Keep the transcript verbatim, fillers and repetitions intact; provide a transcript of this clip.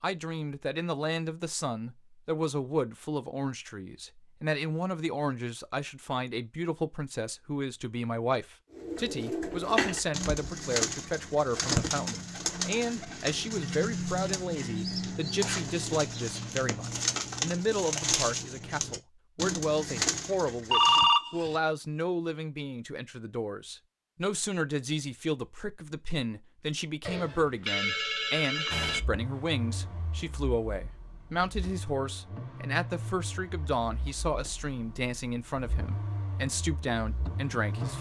I dreamed that in the land of the sun there was a wood full of orange trees, and that in one of the oranges I should find a beautiful princess who is to be my wife. Titty was often sent by the bricklayer to fetch water from the fountain, and, as she was very proud and lazy, the gypsy disliked this very much. In the middle of the park is a castle, where dwells a horrible witch, who allows no living being to enter the doors. No sooner did Zizi feel the prick of the pin than she became a bird again, and, spreading her wings, she flew away. Mounted his horse, and at the first streak of dawn he saw a stream dancing in front of him, and stooped down and drank his